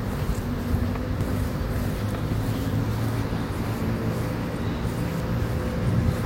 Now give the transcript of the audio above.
(no speech)